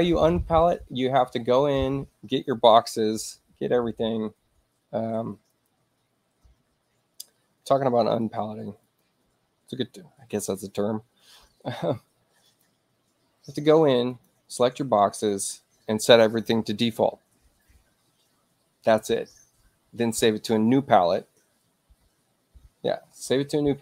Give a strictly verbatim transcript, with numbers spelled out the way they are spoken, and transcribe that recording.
you unpallet, you have to go in, get your boxes, get everything. Um, talking about unpalleting. It's a good, I guess that's a term. You have to go in, select your boxes, and set everything to default. That's it. Then save it to a new palette. Yeah, save it to a new